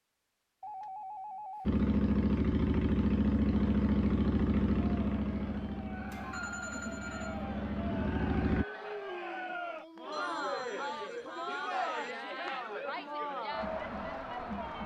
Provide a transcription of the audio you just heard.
(no speech)